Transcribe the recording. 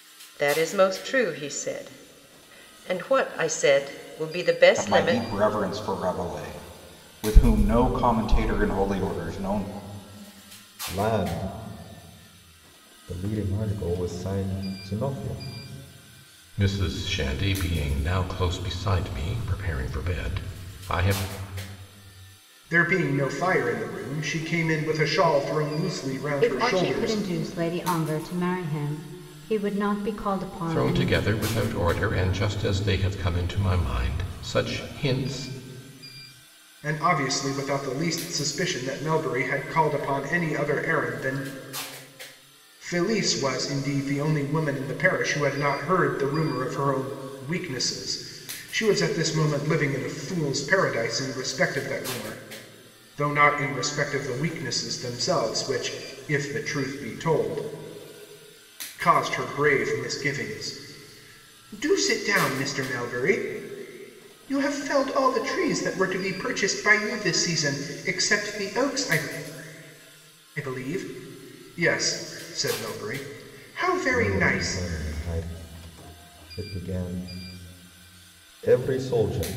That is most true, he said. And what, I said, will be the best limit? My deep reverence for Rabelais, with whom no commentator in Holy Order is known. Lad, the leading article was signed Xenophon. Mrs. Shandy being now close beside me, preparing for bed, I have... There being no fire in the room, she came in with a shawl thrown loosely round her shoulders. If Archie could induce Lady Ongar to marry him, he would not be called upon. Thrown together without order, and just as they have come into my mind, such hints. And obviously without the least suspicion that Melbury had called upon any other errand than... Felice was indeed the only woman in the parish who had not heard the rumor of her own weaknesses. She was at this moment living in a fool's paradise in respect of that rumor, though not in respect of the weaknesses themselves, which, if the truth be told, caused her grave misgivings. Do sit down, Mr. Melbury. You have felled all the trees that were to be purchased by you this season, except the oaks, I believe. Yes, said Melbury. How very nice. It began. Every soldier